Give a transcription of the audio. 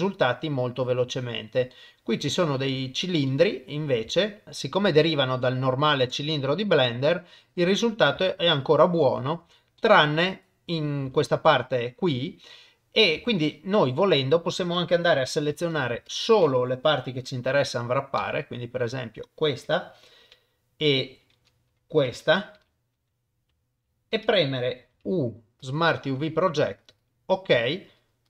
risultati molto velocemente. Qui ci sono dei cilindri, invece, siccome derivano dal normale cilindro di Blender, il risultato è ancora buono, tranne in questa parte qui, e quindi noi volendo possiamo anche andare a selezionare solo le parti che ci interessano wrappare, quindi per esempio questa e questa, e premere Smart UV Project, ok,